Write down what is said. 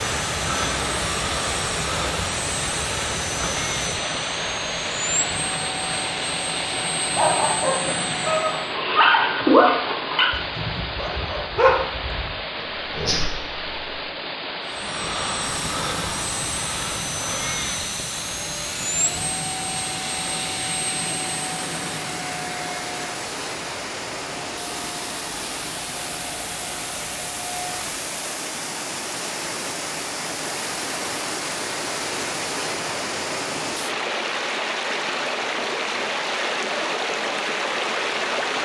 (no speech)